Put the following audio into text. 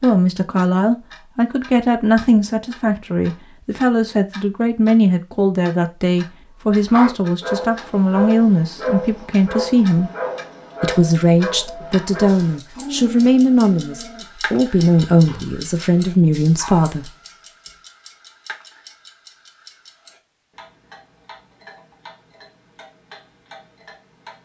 "Oh, Mr. Carlyle, I could get at nothing satisfactory. The fellow said that a great many had called there that day, for his master was just up from a long illness, and people came to see him." It was arranged that the donor should remain anonymous, or be known only as a friend of Miriam's father.